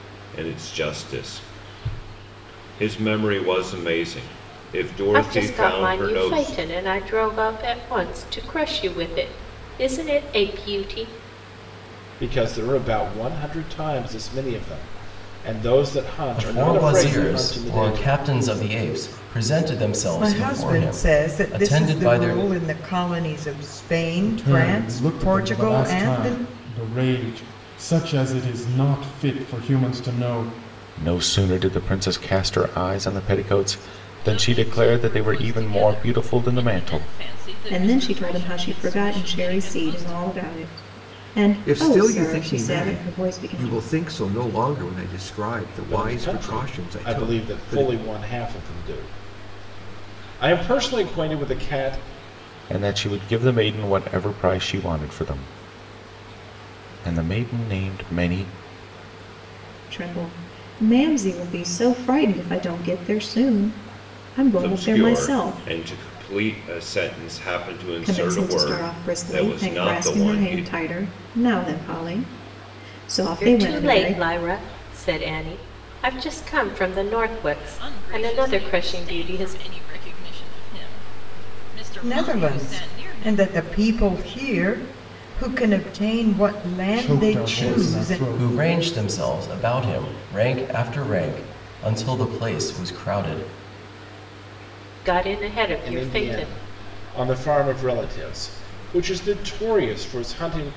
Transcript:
and its justice. His memory was amazing. If Dorothy found her notes... I've just got my new phaeton, and I drove up at once to crush you with it. Isn't it a beauty? Because there are about 100 times as many of them, and those that hunt are not afraid to hunt in the day. Or captains of the apes presented themselves before him, says that this is the rule in the colonies of Spain, France, Portugal, and the rage, such as it is not fit for humans to know. No sooner did the princess cast her eyes on the petticoats than she declared that they were even more beautiful than the mantle. And then she told him how she'd forgotten Cherry's seed and all about it. And, if still you think she said, you will think so no longer when I describe the wise precautions I took. I believe that fully 1/2 of them do. I am personally acquainted with the cat. And that she would give the maiden whatever price she wanted for them. And the maiden named many. Tremble. Mamsie will be so frightened if I don't get there soon. I'm going up there myself. And to complete a sentence happened to insert a word that was not the one he... tighter. Now then, Polly. So off they went. You're too late, Lyra, said Annie. I've just come from the Northwicks, and another crushing beauty has... Netherlands, and that the people here, who can obtain what land they choose, who ranged themselves about him, rank after rank, until the place was crowded. Got in ahead of your phaeton. On the farm of relatives, which is notorious for its hunting